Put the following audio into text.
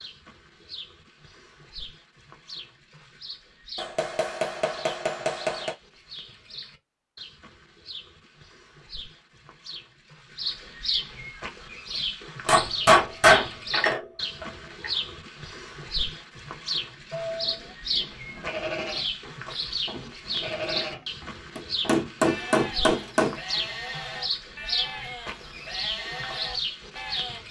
(no speech)